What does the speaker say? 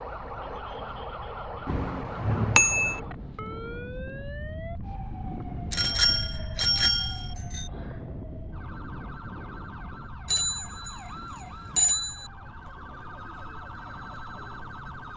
(no speech)